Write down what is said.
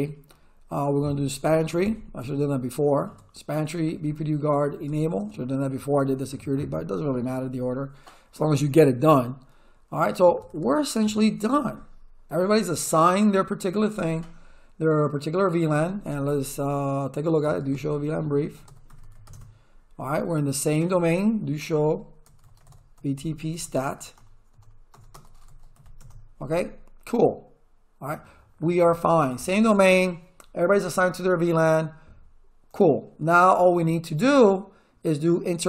We're going to do span tree. I should have done that before. Span tree, BPDuGuard, enable. Should have done that before I did the security, but it doesn't really matter the order as long as you get it done. All right, so we're essentially done. Everybody's assigned their particular thing, their particular VLAN, and let's take a look at it. Do show VLAN brief. All right, we're in the same domain. Do show BTP stat. Okay, cool. All right, we are fine. Same domain. Everybody's assigned to their VLAN. Cool. Now all we need to do is do